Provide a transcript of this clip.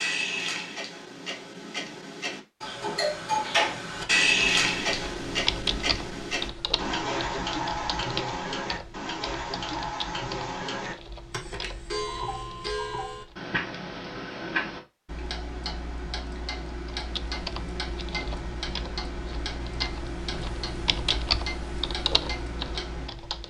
(no speech)